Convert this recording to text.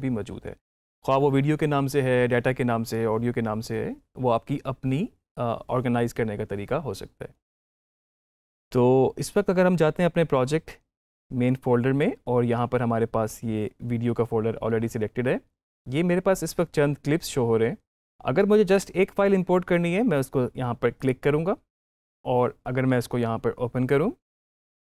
भी मौजूद है, ख्वाह वो वीडियो के नाम से है, डाटा के नाम से है, ऑडियो के नाम से है, वो आपकी अपनी ऑर्गेनाइज़ करने का तरीका हो सकता है। तो इस वक्त अगर हम जाते हैं अपने प्रोजेक्ट मेन फोल्डर में और यहाँ पर हमारे पास ये वीडियो का फोल्डर ऑलरेडी सिलेक्टेड है, ये मेरे पास इस वक्त चंद क्लिप्स शो हो रहे हैं। अगर मुझे जस्ट एक फ़ाइल इंपोर्ट करनी है, मैं उसको यहाँ पर क्लिक करूँगा और अगर मैं इसको यहाँ पर ओपन करूँ